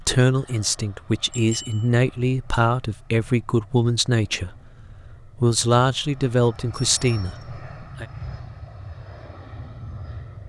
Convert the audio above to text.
maternal instinct, which is innately part of every good woman's nature, was largely developed in Christina.